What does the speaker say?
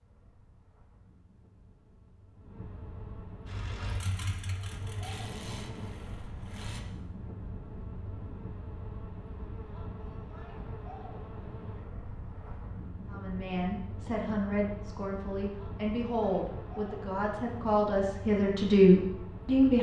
Common man, said Hunred scornfully, and behold, what the gods have called us hither to do.